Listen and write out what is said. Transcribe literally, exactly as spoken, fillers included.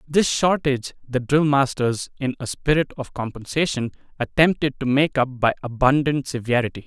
This shortage the drill masters, in a spirit of compensation, attempted to make up by abundant severity.